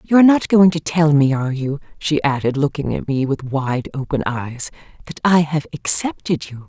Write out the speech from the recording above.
"You're not going to tell me, are you," she added, looking at me with wide-open eyes, "that I have accepted you?"